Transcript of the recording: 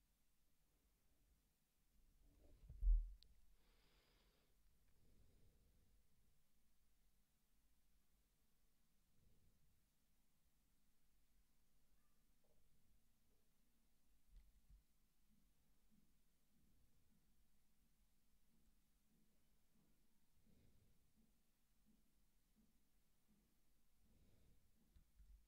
(no speech)